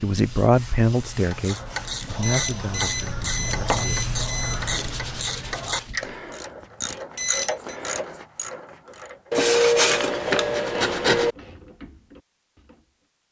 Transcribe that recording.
It was a broad paneled staircase, massive balustrades.